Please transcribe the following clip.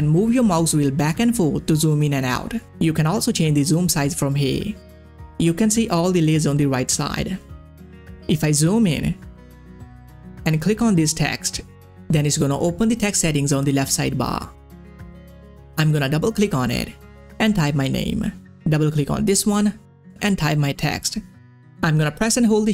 and move your mouse wheel back and forth to zoom in and out. You can also change the zoom size from here. You can see all the layers on the right side. If I zoom in and click on this text, then it's gonna open the text settings on the left sidebar. I'm gonna double click on it and type my name. Double click on this one and type my text. I'm gonna press and hold the